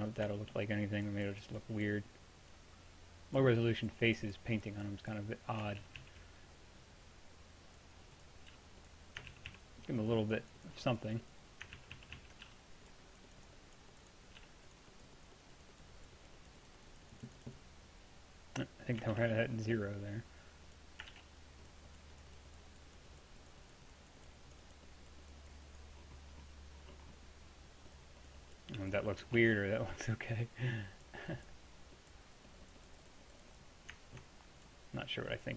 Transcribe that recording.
I don't know if that'll look like anything, or maybe it'll just look weird. Low resolution faces painting on them is kind of a bit odd. Give them a little bit of something. I think we're at 0 there. That looks weird, or that looks okay. Not sure what I think